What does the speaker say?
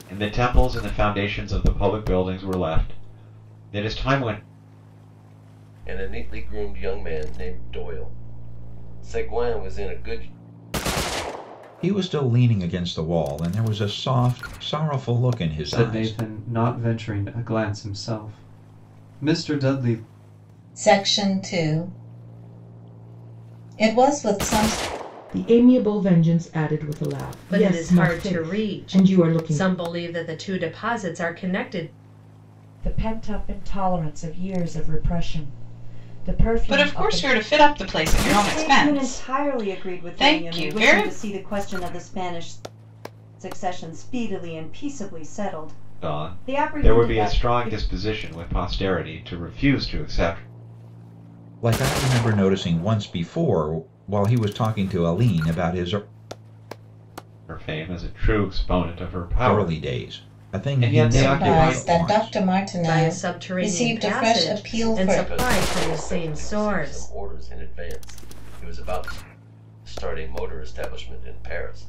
and the temples and the foundations of the public buildings were left. Then as time went, and a neatly groomed young man named Doyle. Seguin was in a good... He was still leaning against the wall, and there was a soft, sorrowful look in his eyes. Said Nathan, not venturing a glance himself. Mr. Dudley... Section 2. It was with some... The amiable Vengeance added with a laugh. But yes, it is hard to reach. And you are looking... Some believe that the two deposits are connected. The pent-up intolerance of years of repression. The perfume. But of course you're to fit up the place at your own expense. Entirely agreed with Thank you. Wishing to see the question of the Spanish succession speedily and peaceably settled. There would be a strong disposition with posterity to refuse to accept. Like I remember noticing once before while he was talking to Aline about her fame as a true exponent of her power. Early days. A thing and yet surprised that Dr. Martinez received a fresh appeal and supplied from the same source. Orders in advance. He was about to start a motor establishment in Paris.